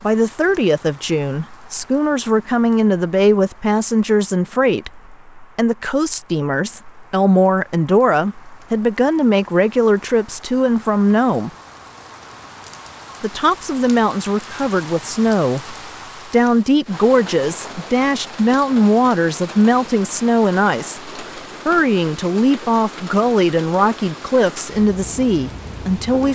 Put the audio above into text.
By the 30th of June, schooners were coming into the bay with passengers and freight, and the coast steamers, Elmore and Dora, had begun to make regular trips to and from Nome. The tops of the mountains were covered with snow. Down deep gorges dashed mountain waters of melting snow and ice, hurrying to leap off gullied and rocky cliffs into the sea, until we